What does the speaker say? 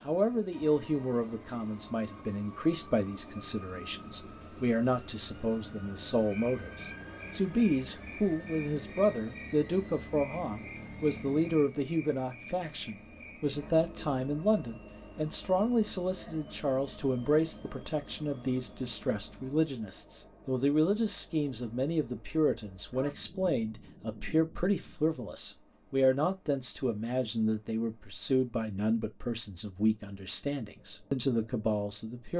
However the ill humour of the Commons might have been increased by these considerations, we are not to suppose them the sole motives. Soubise, who, with his brother, the duke of Rohan, was the leader of the Huguenot faction, was at that time in London, and strongly solicited Charles to embrace the protection of these distressed religionists; though the religious schemes of many of the Puritans, when explained, appear pretty frivolous, we are not thence to imagine that they were pursued by none but persons of weak understandings. Into the cabals of the Puritans